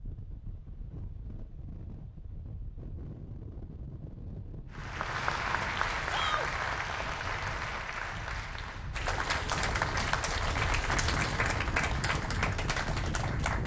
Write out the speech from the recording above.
(no speech)